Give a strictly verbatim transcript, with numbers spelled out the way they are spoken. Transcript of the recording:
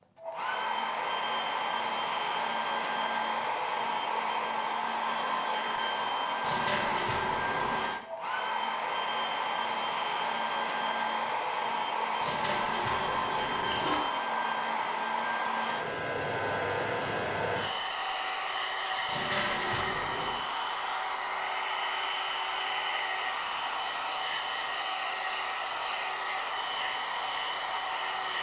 (no speech)